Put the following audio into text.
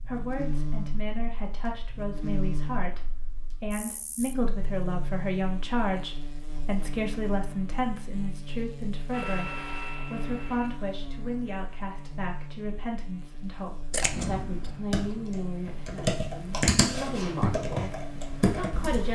Her words and manner had touched Rosemaylie's heart, and, mingled with her love for her young charge, and scarcely less intense in its truth and fervor, was her fond wish to win the outcast back to repentance and hope. That plain, warm passion, nothing remarkable, not quite a